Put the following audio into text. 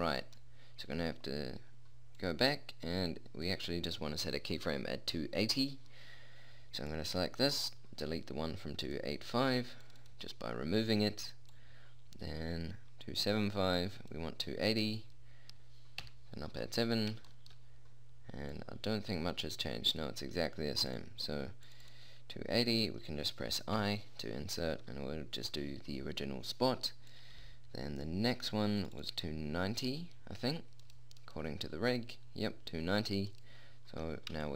Right, so we're going to have to go back, and we actually just want to set a keyframe at 280. So I'm going to select this, delete the one from 285 just by removing it, then 275, we want 280, and up at 7, and I don't think much has changed. No, it's exactly the same. So 280, we can just press I to insert, and we'll just do the original spot. Then the next one was 290, I think, according to the reg. Yep, 290. So now